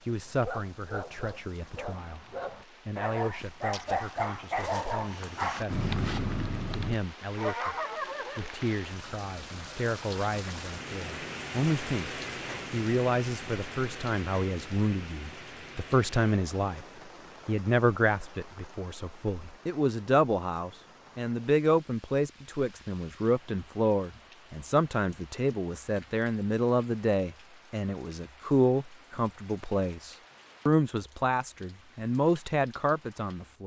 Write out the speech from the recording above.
He was suffering for her treachery at the trial, and Alyosha felt that her conscience was impelling her to confess the crime. To him, Alyosha, with tears and cries and hysterical writhings on the floor. Only think, he realizes for the first time how he has wounded you, the first time in his life. He had never grasped it before so fully. It was a double house, and the big open place betwixt them was roofed and floored, and sometimes the table was set there in the middle of the day, and it was a cool, comfortable place. Rooms was plastered, and most had carpets on the floor.